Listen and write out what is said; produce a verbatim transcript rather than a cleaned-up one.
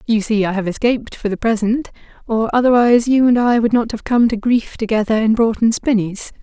You see, I have escaped for the present, or otherwise you and I would not have come to grief together in Broughton Spinnies.